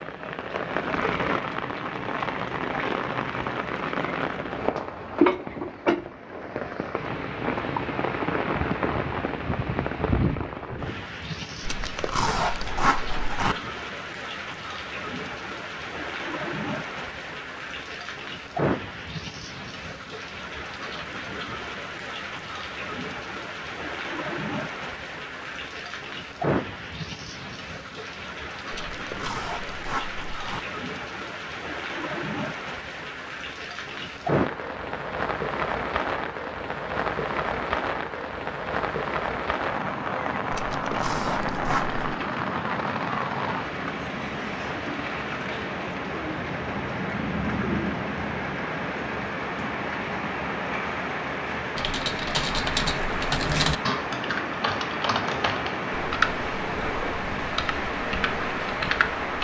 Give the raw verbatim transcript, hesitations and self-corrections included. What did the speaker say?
(no speech)